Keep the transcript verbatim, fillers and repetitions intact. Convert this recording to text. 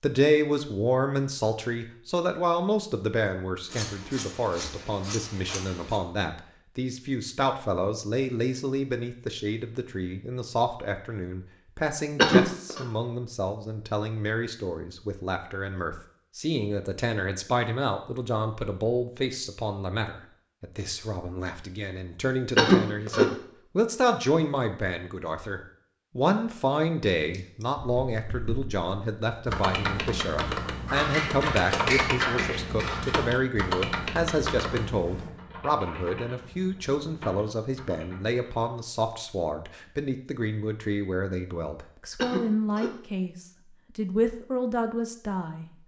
The day was warm and sultry, so that while most of the band were scattered through the forest upon this mission and upon that, these few stout fellows lay lazily beneath the shade of the tree in the soft afternoon, passing jests among themselves and telling merry stories with laughter and mirth. Seeing that the Tanner had spied him out, Little John put a bold face upon the matter. At this Robin laughed again, and turning to the Tanner he said, "Wilt thou join my band, good Arthur?" One fine day, not long after Little John had left abiding with the Sheriff, and had come back with his worship's cook to the merry greenwood, as has just been told, Robin Hood and a few chosen fellows of his band lay upon the soft sward beneath the greenwood tree where they dwelled. Maxwell in like case did with Earl Douglas die.